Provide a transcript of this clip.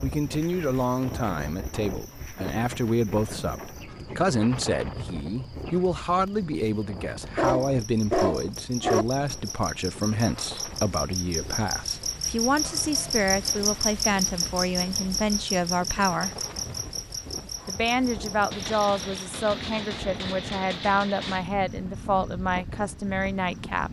We continued a long time at table, and after we had both supped, "Cousin," said he, "you will hardly be able to guess how I have been employed since your last departure from hence, about a year past. If you want to see spirits, we will play phantom for you and convince you of our power." The bandage about the jaws was a silk handkerchief in which I had bound up my head in default of my customary nightcap.